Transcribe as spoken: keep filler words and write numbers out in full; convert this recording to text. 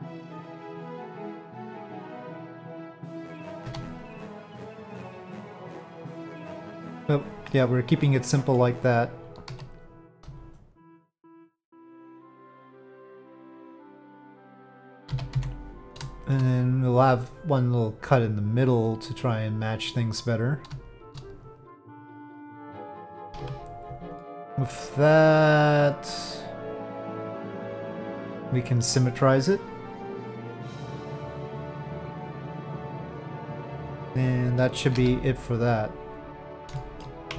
Oh, yeah, we're keeping it simple like that. And then we'll have one little cut in the middle to try and match things better. With that, we can symmetrize it. And that should be it for that.